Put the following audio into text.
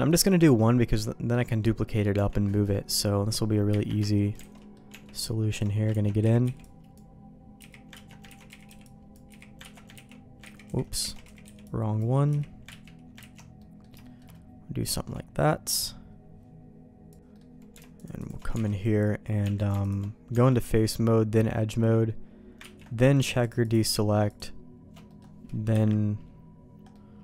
I'm just going to do one because then I can duplicate it up and move it. So this will be a really easy solution here. Going to get in. Oops, wrong one. Do something like that. And we'll come in here and go into face mode, then edge mode, then checker deselect, then